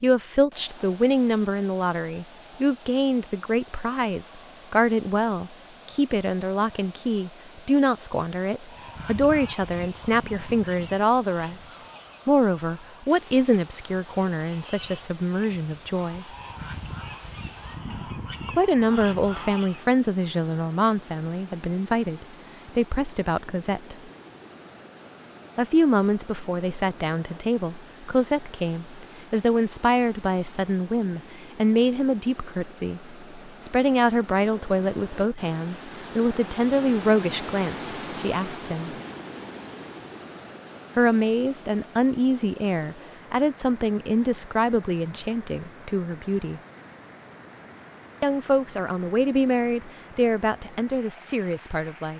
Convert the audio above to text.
You have filched the winning number in the lottery. You have gained the great prize. Guard it well. Keep it under lock and key. Do not squander it. Adore each other and snap your fingers at all the rest. Moreover, what is an obscure corner in such a submersion of joy? Quite a number of old family friends of the Gillenormand family had been invited. They pressed about Cosette. A few moments before they sat down to table, Cosette came, as though inspired by a sudden whim, and made him a deep curtsy. Spreading out her bridal toilet with both hands, and with a tenderly roguish glance, she asked him. Her amazed and uneasy air added something indescribably enchanting to her beauty. Young folks are on the way to be married. They are about to enter the serious part of life.